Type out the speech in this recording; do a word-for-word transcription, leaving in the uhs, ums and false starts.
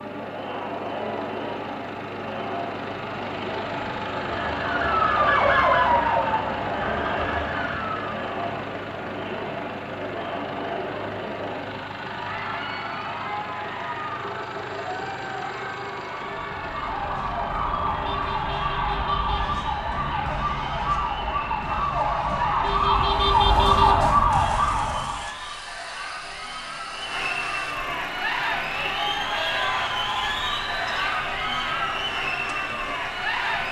(no speech)